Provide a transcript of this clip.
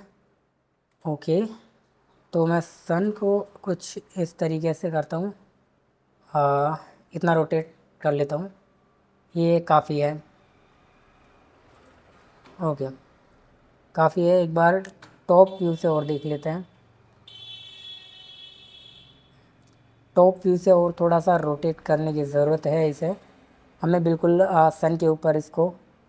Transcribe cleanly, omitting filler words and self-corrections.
Okay, तो मैं सन को कुछ इस तरीके से करता हूँ, इतना रोटेट कर लेता हूँ, ये काफ़ी है। ओके, काफ़ी है। एक बार टॉप व्यू से और देख लेते हैं। टॉप व्यू से और थोड़ा सा रोटेट करने की ज़रूरत है इसे हमें, बिल्कुल सन के ऊपर इसको